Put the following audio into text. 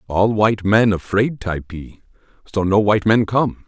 All white men afraid Taipei, so no white men come.